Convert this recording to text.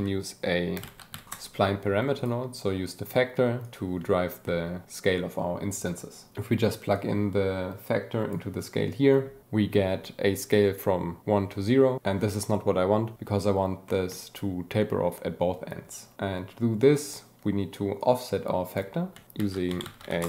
Use a spline parameter node, so use the factor to drive the scale of our instances. If we just plug in the factor into the scale here, we get a scale from 1 to 0, and this is not what I want, because I want this to taper off at both ends. And to do this, we need to offset our factor using a